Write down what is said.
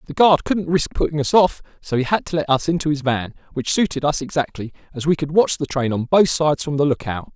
The guard couldn't risk putting us off, so he had to let us into his van, which suited us exactly, as we could watch the train on both sides from the lookout.